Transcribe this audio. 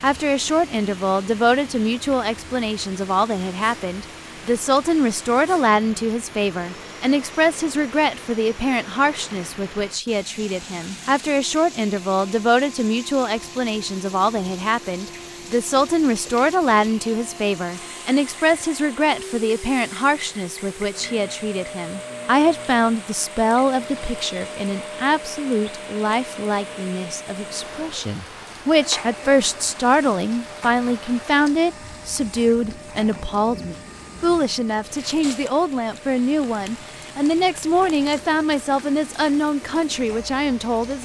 After a short interval devoted to mutual explanations of all that had happened, the Sultan restored Aladdin to his favor and expressed his regret for the apparent harshness with which he had treated him. After a short interval devoted to mutual explanations of all that had happened, the Sultan restored Aladdin to his favor and expressed his regret for the apparent harshness with which he had treated him. I had found the spell of the picture in an absolute lifelikeliness of expression, which, at first startling, finally confounded, subdued, and appalled me. Foolish enough to change the old lamp for a new one, and the next morning I found myself in this unknown country which I am told is